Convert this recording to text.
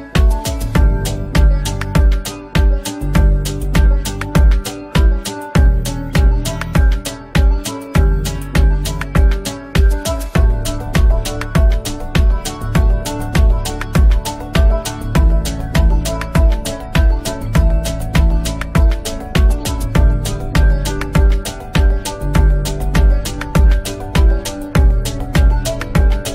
(no speech)